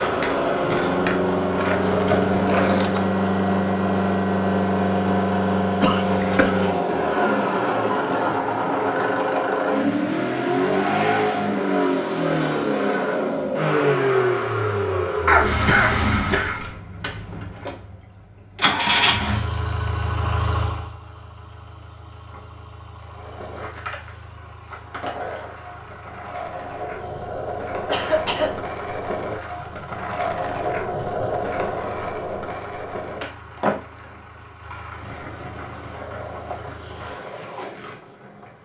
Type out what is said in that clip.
(no speech)